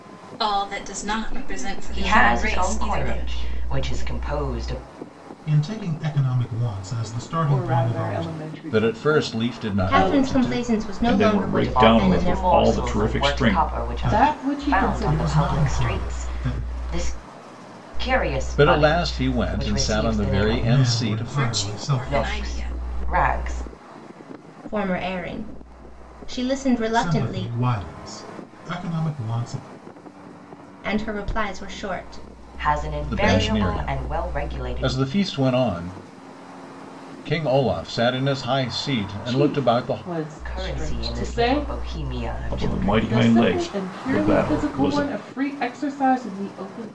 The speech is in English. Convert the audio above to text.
All that does not represent for the human race. He has his own coinage, which is composed of... In taking economic wants as the starting point of our... That at first Leaf did not... Catherine's complacence was no longer what it had been in their all the terrific strength. That which he found on the public streets. This curious... But at last he went and sat on the very end seat of rags. Former airing. She listened reluctantly. Economic wants... And her replies were short. Has an invariable and well-regulated... As the feast went on, King Olaf sat in his high seat and looked about the hall. Currency in this little Bohemia until the mighty hind legs. The battle was a free exercise in the open.